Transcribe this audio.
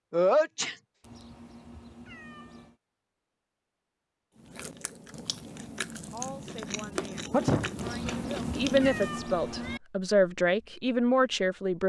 All save one man. What? Even if it's spelt. Observed Drake, even more cheerfully